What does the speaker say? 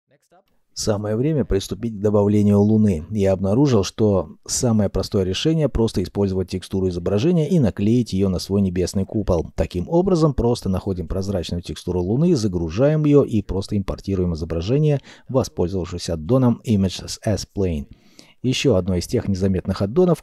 Самое время приступить к добавлению Луны. Я обнаружил, что самое простое решение — просто использовать текстуру изображения и наклеить ее на свой небесный купол. Таким образом, просто находим прозрачную текстуру Луны, загружаем ее и просто импортируем изображение, воспользовавшись аддоном Images as Plane. Еще одно из тех незаметных аддонов,